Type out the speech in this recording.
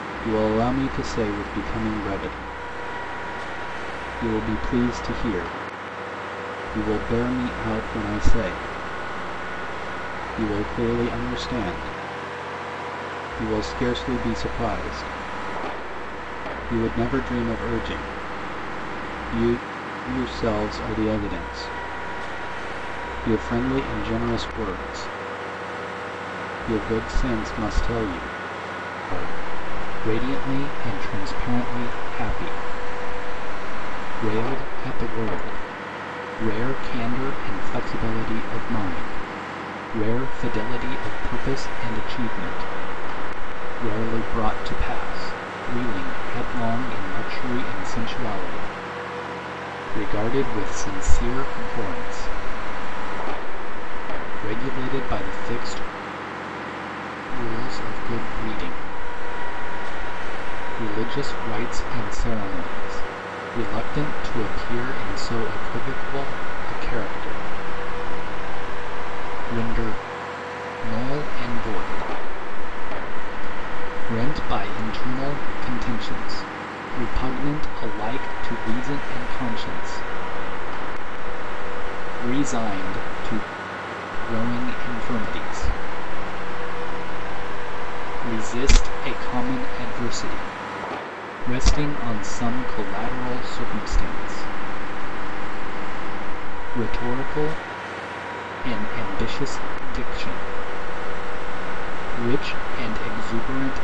you will allow me to say with becoming brevity. You will be pleased to hear. You will bear me out when I say. You will clearly understand. You will scarcely be surprised. You would never dream of urging. You yourselves are the evidence. Your friendly and generous words. Your good sense must tell you. Radiantly and transparently happy. Railed at the world. Rare candor and flexibility of mind. Rare fidelity of purpose and achievement. Rarely brought to pass. Reeling headlong in luxury and sensuality. Regarded with sincere abhorrence. Regulated by the fixed rules of good breeding. Religious rites and ceremonies, reluctant to appear in so equivocal a character. Render null and void. Rent by internal contentions, repugnant alike to reason and conscience. Resigned to growing infirmities. Resist a common adversity. Resting on some collateral circumstance. Rhetorical and ambitious diction. Rich and exuberant